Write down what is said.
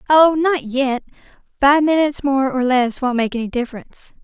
Oh, not yet. 5 minutes more or less won't make any difference.